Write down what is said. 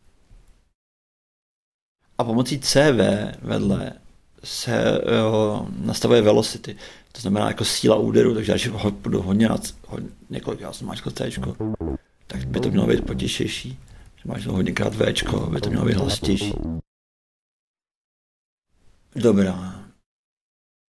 A pomocí CV vedle se nastavuje velocity, to znamená jako síla úderu, takže když budu hodně několik máčko Cčko, tak by to mělo být potěšejší. Když máš hodněkrát Včko, by to mělo být hlasitější. Dobrá.